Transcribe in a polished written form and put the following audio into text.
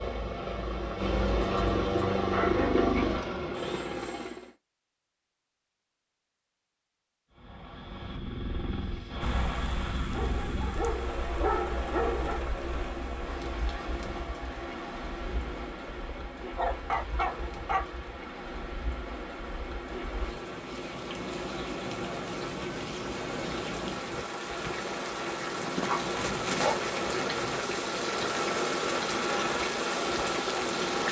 (no speech)